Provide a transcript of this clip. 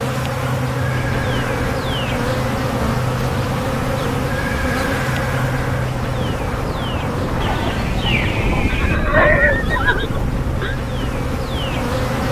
(no speech)